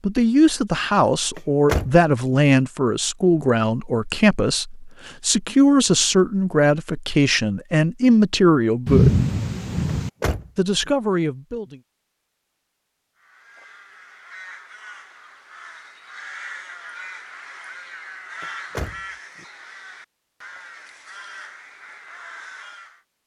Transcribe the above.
but the use of the house or that of land for a school ground or campus secures a certain gratification and immaterial good. The discovery of building